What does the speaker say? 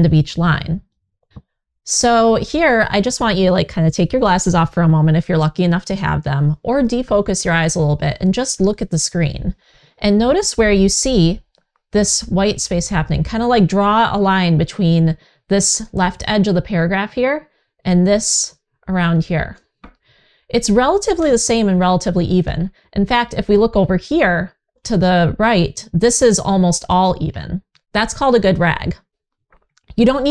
of each line. So here, I just want you to like kind of take your glasses off for a moment if you're lucky enough to have them, or defocus your eyes a little bit and just look at the screen. And notice where you see this white space happening. Kind of like draw a line between this left edge of the paragraph here and this around here. It's relatively the same and relatively even. In fact, if we look over here to the right, this is almost all even. That's called a good rag. You don't need